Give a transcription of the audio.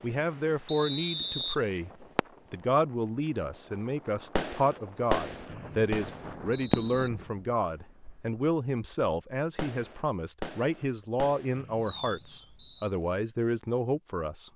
We have therefore need to pray that God will lead us and make us taught of God, that is, ready to learn from God, and will himself, as he has promised, write his law in our hearts. Otherwise there is no hope for us.